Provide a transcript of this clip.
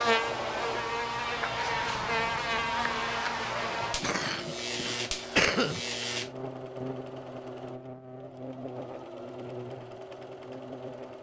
(no speech)